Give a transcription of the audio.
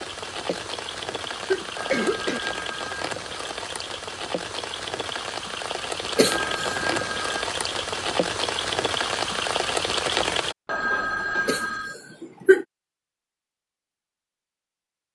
(no speech)